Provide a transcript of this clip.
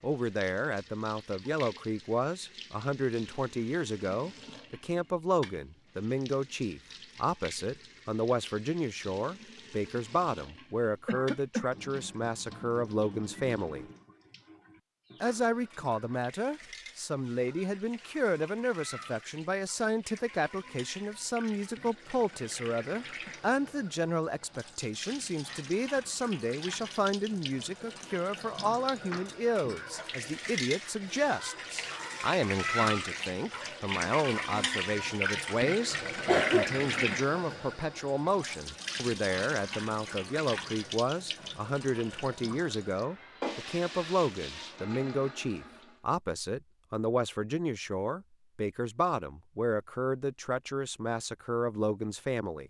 Over there at the mouth of Yellow Creek was, 120 years ago, the camp of Logan, the Mingo chief. Opposite, on the West Virginia shore, Baker's Bottom, where occurred the treacherous massacre of Logan's family. As I recall the matter, some lady had been cured of a nervous affection by a scientific application of some musical poultice or other, and the general expectation seems to be that someday we shall find in music a cure for all our human ills, as the idiot suggests. I am inclined to think, from my own observation of its ways, that it contains the germ of perpetual motion. Over there at the mouth of Yellow Creek was, 120 years ago, the camp of Logan, the Mingo chief. Opposite, on the West Virginia shore, Baker's Bottom, where occurred the treacherous massacre of Logan's family.